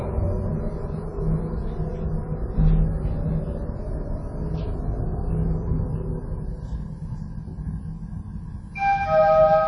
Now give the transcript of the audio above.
(no speech)